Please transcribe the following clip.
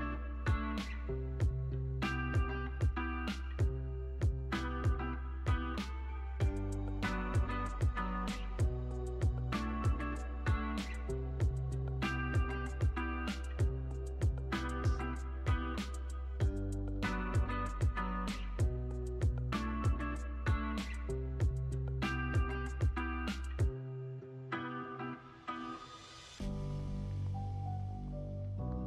(no speech)